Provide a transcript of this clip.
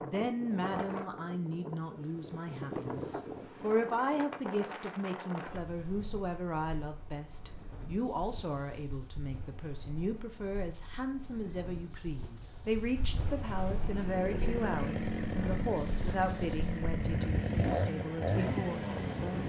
Then, madam, I need not lose my happiness, for if I have the gift of making clever whosoever I love best, you also are able to make the person you prefer as handsome as ever you please. They reached the palace in a very few hours, and the horse, without bidding, went into the same stable as before.